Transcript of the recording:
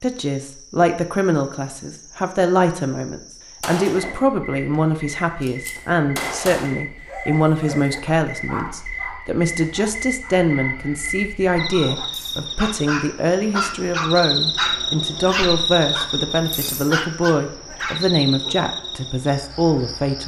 Judges, like the criminal classes, have their lighter moments, and it was probably in one of his happiest, and, certainly, in one of his most careless moods, that Mr. Justice Denman conceived the idea of putting the early history of Rome into doggerel verse for the benefit of a little boy of the name of Jack to possess all the fatal